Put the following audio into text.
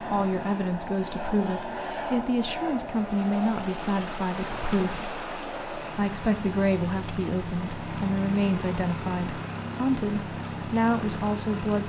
all your evidence goes to prove it. Yet the assurance company may not be satisfied with the proof. I expect the grave will have to be opened, and the remains identified. Haunted. Now it was also blood